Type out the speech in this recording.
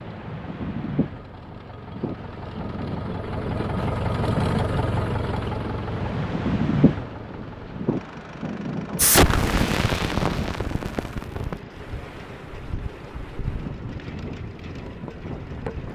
(no speech)